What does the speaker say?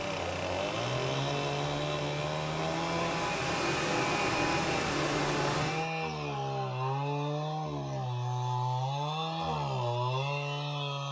(no speech)